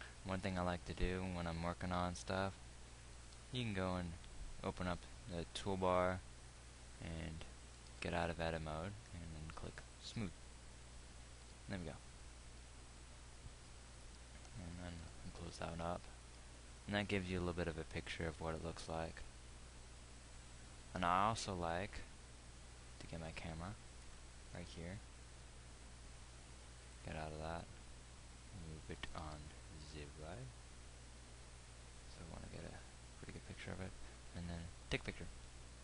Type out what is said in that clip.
One thing I like to do when I'm working on stuff, you can go and open up the toolbar and get out of edit mode and then click smooth. There we go. And then close that up. And that gives you a little bit of a picture of what it looks like. And I also like to get my camera right here. Get out of that. Move it on the right. So I want to get a pretty good picture of it. And then take a picture.